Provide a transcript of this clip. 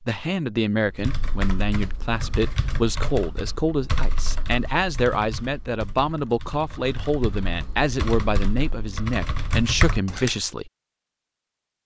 The hand of the American, when Lanyard clasped it, was cold as ice, and as their eyes met, that abominable cough laid hold of the man, as it were by the nape of his neck, and shook him viciously.